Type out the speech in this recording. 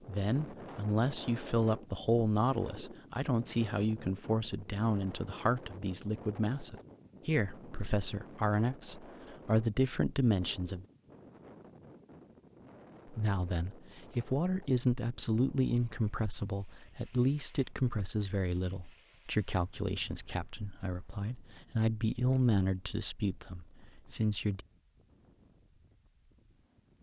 Then, unless you fill up the whole Nautilus, I don't see how you can force it down into the heart of these liquid masses. Here, Professor Aronnax, are the different dimensions of... Now then, if water isn't absolutely incompressible, at least it compresses very little. "It's your calculations, Captain," I replied, "and I'd be ill-mannered to dispute them, since you're